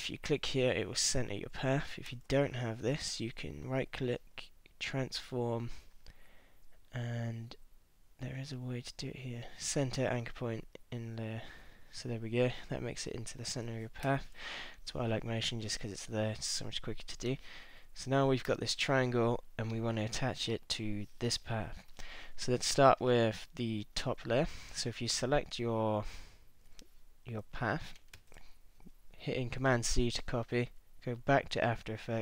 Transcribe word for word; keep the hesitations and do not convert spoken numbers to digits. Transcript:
If you click here, it will center your path. If you don't have this, you can right click, transform, and there is a way to do it here. Center anchor point in there. So there we go, that makes it into the center of your path. That's why I like motion, just because it's there, it's so much quicker to do. So now we've got this triangle and we want to attach it to this path. So let's start with the top layer. So if you select your your path, hitting Command C to copy, go back to After Effects,